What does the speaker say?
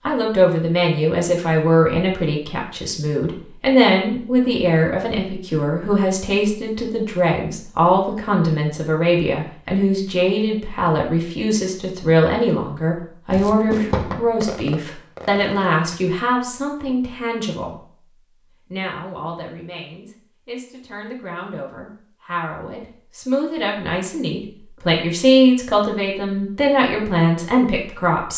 I looked over the menu as if I were in a pretty captious mood, and then, with the air of an epicure who has tasted to the dregs all the condiments of Arabia, and whose jaded palate refuses to thrill any longer, I ordered roast beef, that at last you have something tangible. Now all that remains is to turn the ground over, harrow it, smooth it up nice and neat, plant your seeds, cultivate them, thin out your plants, and pick the crops.